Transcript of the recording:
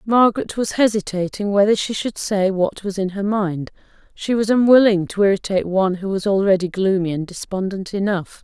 Margaret was hesitating whether she should say what was in her mind. She was unwilling to irritate one who was already gloomy and despondent enough.